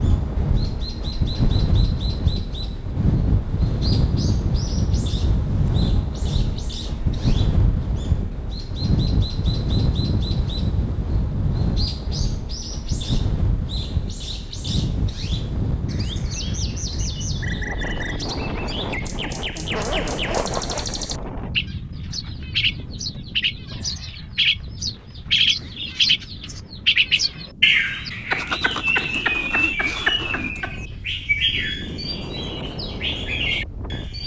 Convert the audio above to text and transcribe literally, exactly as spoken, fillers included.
(no speech)